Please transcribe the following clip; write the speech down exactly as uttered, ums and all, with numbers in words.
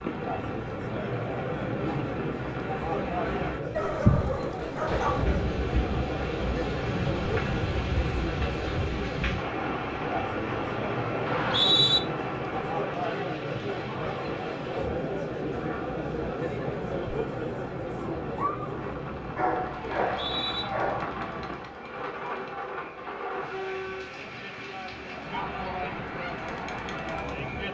(no speech)